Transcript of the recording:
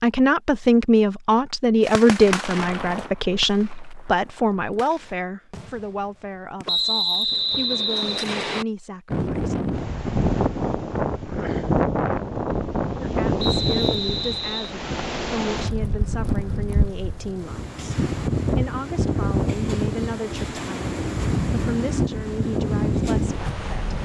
I cannot bethink me of aught that he ever did for my gratification, but for my welfare, for the welfare of us all, he was willing to make any sacrifice. The atmosphere relieved his asthma, from which he had been suffering for nearly 18 months. In August following, he made another trip to Ireland, and from this journey he derives less benefit,